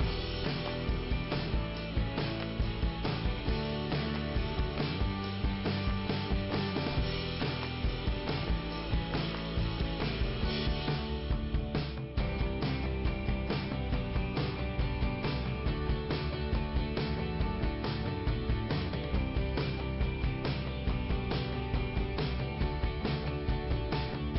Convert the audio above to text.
(no speech)